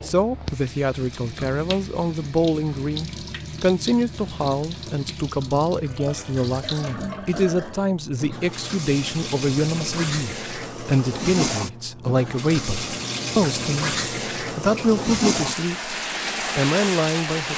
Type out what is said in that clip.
So the theatrical caravans on the bowling green continued to howl and to cabal against the laughing man. It is at times the exudation of a venomous idea, and it penetrates like a vapor. "Oh, Steve, that will put me to sleep." A man lying by his